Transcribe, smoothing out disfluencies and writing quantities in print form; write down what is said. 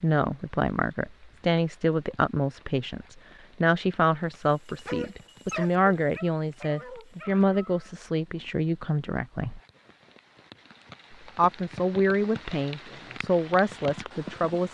No, replied Margaret, standing still with the utmost patience. Now she found herself received. But to Margaret he only said, if your mother goes to sleep, be sure you come directly. Often so weary with pain, so restless with troublous